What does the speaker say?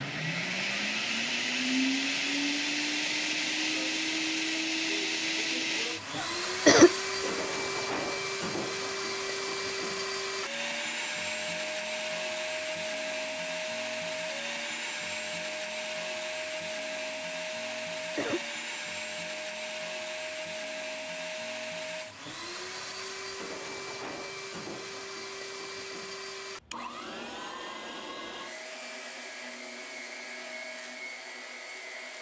(no speech)